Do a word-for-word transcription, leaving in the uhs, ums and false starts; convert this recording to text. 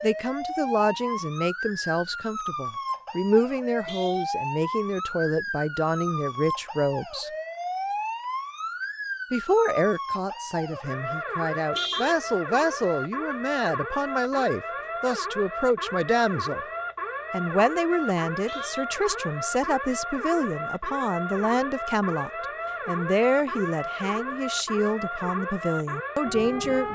They come to the lodgings and make themselves comfortable, removing their hose and making their toilet by donning their rich robes. Before Eric caught sight of him, he cried out, "Vassal, vassal, you are mad, upon my life, thus to approach my damsel." And when they were landed, Sir Tristram set up his pavilion upon the land of Camelot, and there he let hang his shield upon the pavilion. No danger